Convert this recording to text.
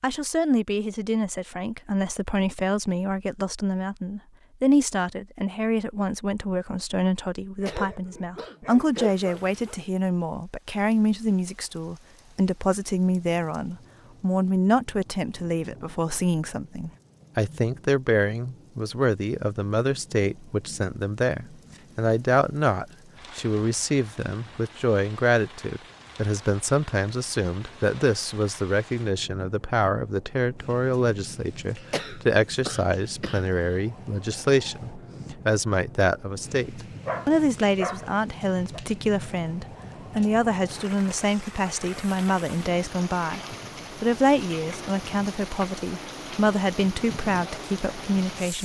"I shall certainly be here to dinner," said Frank, "unless the pony fails me or I get lost on the mountain." Then he started, and Harriet at once went to work on Stone and Toddy with a pipe in his mouth. Uncle JJ waited to hear no more, but carrying me to the music stool and depositing me thereon, warned me not to attempt to leave it before singing something. "I think their bearing was worthy of the mother state which sent them there, and I doubt not she will receive them with joy and gratitude. It has been sometimes assumed that this was the recognition of the power of the territorial legislature to exercise plenary legislation, as might that of a state." One of these ladies was Aunt Helen's particular friend, and the other had stood in the same capacity to my mother in days gone by. But of late years, on account of her poverty, Mother had been too proud to keep up communication